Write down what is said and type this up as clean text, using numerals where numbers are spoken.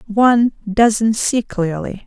one doesn't see clearly.